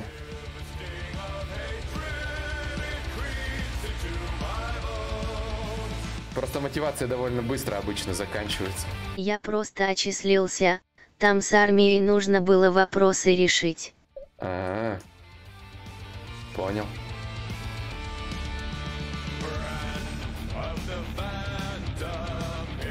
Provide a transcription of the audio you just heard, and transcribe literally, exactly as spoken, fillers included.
Просто мотивация довольно быстро обычно заканчивается. Я просто отчислился. Там с армией нужно было вопросы решить. А, -а, -а. Понял.